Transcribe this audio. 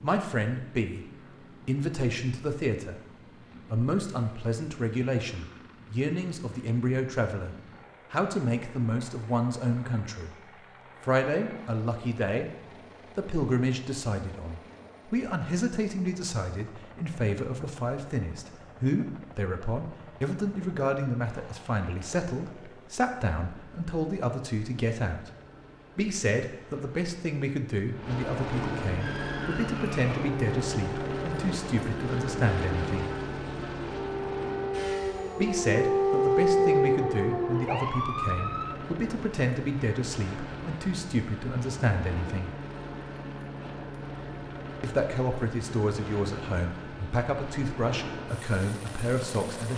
My friend B. Invitation to the theatre. A most unpleasant regulation. Yearnings of the embryo traveller. How to make the most of one's own country. Friday, a lucky day. The pilgrimage decided on. We unhesitatingly decided in favour of the 5 thinnest, who, thereupon, evidently regarding the matter as finally settled, sat down and told the other 2 to get out. B said that the best thing we could do when the other people came would be to pretend to be dead asleep and too stupid to understand anything. B said that the best thing we could do when the other people came would be to pretend to be dead asleep and too stupid to understand anything. If that cooperative store is of yours at home, and pack up a toothbrush, a comb, a pair of socks and a